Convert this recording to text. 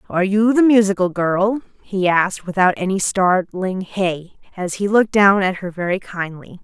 "Are you the musical girl?" he asked without any startling "hey," as he looked down at her very kindly.